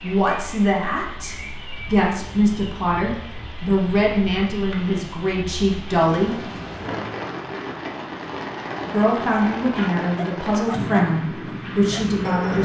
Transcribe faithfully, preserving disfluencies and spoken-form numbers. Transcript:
"What's that?" gasped Mister Potter, the red mantling his gray cheek dully. The girl found him looking at her with a puzzled frown, which she did not understand.